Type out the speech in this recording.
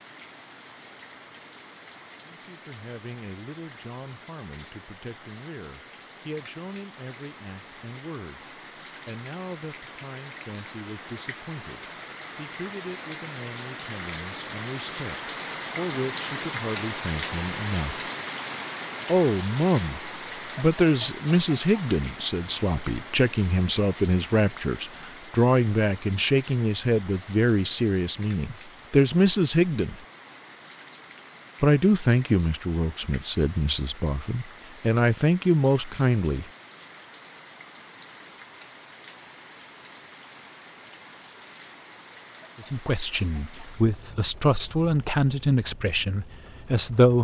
Fancy for having a little John Harmon to protect and rear. He had shown him every act and word, and now that the kind Fancy was disappointed, he treated it with a manly tenderness and respect for which she could hardly thank him enough. "Oh, Mum, but there's Mrs. Higdon," said Sloppy, checking himself in his raptures, drawing back and shaking his head with very serious meaning. "There's Mrs. Higdon." "But I do thank you, Mr. Rokesmith," said Mrs. Boffin, "and I thank you most kindly." Question with as trustful and candid an expression as though